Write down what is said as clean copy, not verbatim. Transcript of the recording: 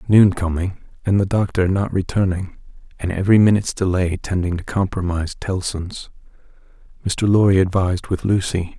Noon coming, and the doctor not returning, and every minute's delay tending to compromise Tellson's. Mr. Lorry advised with Lucy,